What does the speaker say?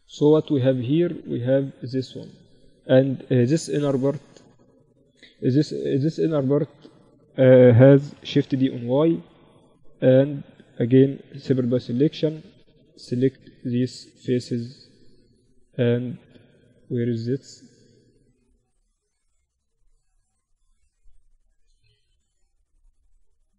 So what we have here, we have this one, and this inner part, has shift D on Y, and again separate by selection. Select these faces, and where is it?